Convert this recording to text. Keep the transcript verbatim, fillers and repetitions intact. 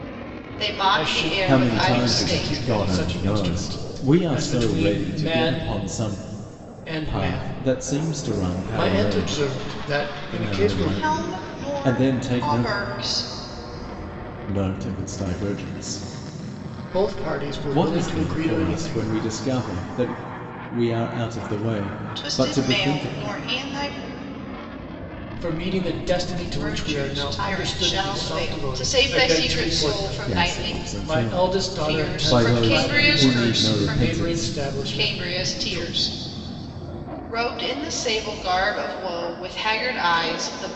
They mark the air with either state. God only knows. We are so ready to get upon some and path that seems to run parallel. My aunt observed that in a case where and then take note of its divergence. Both parties were what willing to agree to us when we discover that we are out of the way, Twisted but to bethink it. For meeting the destiny to which we are now understood to, to save thy secret soul from yes, nightly. My eldest daughter from Cambria's curse, from Cambria's tears. Robed in the sable garb of woe, with haggard eyes, the